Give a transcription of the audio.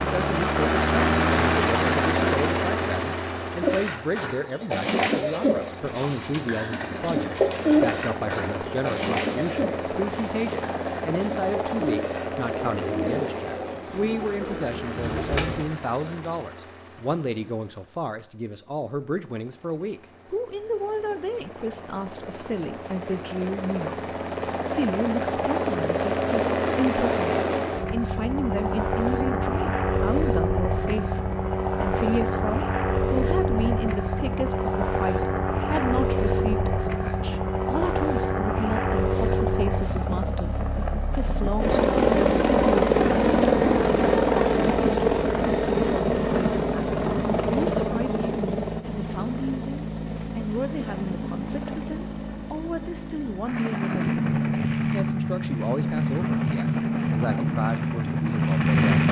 Starts with his older son, who was a producer alongside Satin, and plays bridge there every night after the opera. Her own enthusiasm for the project, backed up by her most generous contribution, grew contagious, and inside of 2 weeks, not counting his management, we were in possession of over $17,000. One lady going so far as to give us all her bridge winnings for a week. Who in the world are they? Chris asked of Silly as they drew near. Silly looked scandalized at Chris' impertinence in finding them in any way drunk. Alda was safe, and Phileas Fogg, who had been in the thickest of the fight, had not received a scratch. All at once, looking up at the thoughtful face of his master, Chris longed to hear what Silly said. His first officer instantly got his eyes snapping. More surprising even, had they found the Indians? And were they having a conflict with them? Or were they still wandering about the mist? "Handsome strokes you always pass over?" he asked, as I contrived to force the music while photographing